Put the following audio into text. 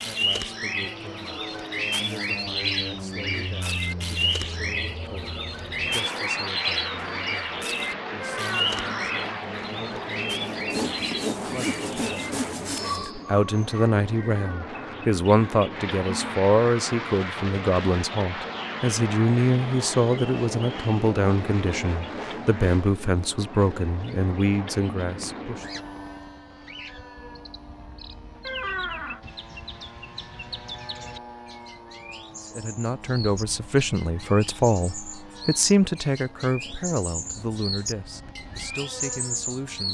At last the group came up, and as the fire ran slowly down, it began to slowly cold, just as he had done when they began. The sun and moonshine out into the night he ran, his one thought to get as far as he could from the goblin's haunt. As he drew near, he saw that it was in a tumble-down condition. The bamboo fence was broken, and weeds and grass pushed. It had not turned over sufficiently for its fall. It seemed to take a curve parallel to the lunar disk. Still seeking the solution,